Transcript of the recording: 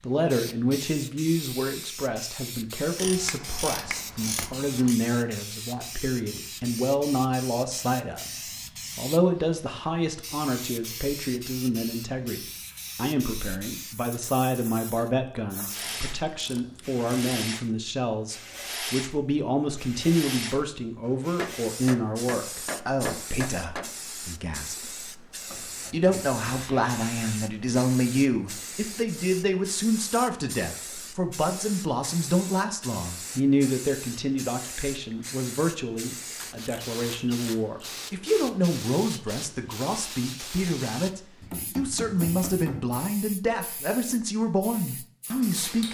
The letter in which his views were expressed has been carefully suppressed from the partisan narratives of that period and well-nigh lost sight of. Although it does the highest honor to his patriotism and integrity, I am preparing, by the side of my barbette guns, protection for our men from the shells which will be almost continually bursting over or in our work. Oh, Peter, he gasped. You don't know how glad I am that it is only you. If they did, they would soon starve to death, for buds and blossoms don't last long. He knew that their continued occupation was virtually a declaration of war. If you don't know Rosebreast, the grosbeak, Peter Rabbit, you certainly must have been blind and deaf ever since you were born. How you speak